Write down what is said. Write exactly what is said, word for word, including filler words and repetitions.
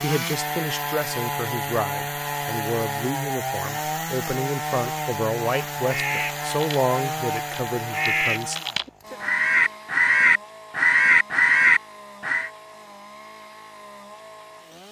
He had just finished dressing for his ride, and wore a blue uniform, opening in front over a white waistcoat so long that it covered his rotund side.